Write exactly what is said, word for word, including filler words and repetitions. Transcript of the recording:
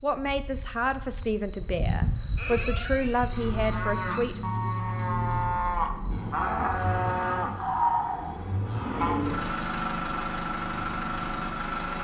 What made this hard for Stephen to bear was the true love he had for a sweet...